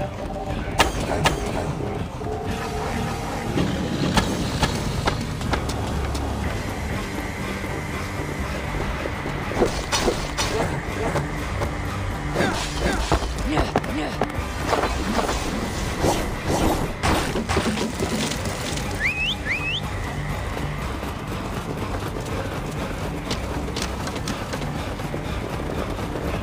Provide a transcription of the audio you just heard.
(no speech)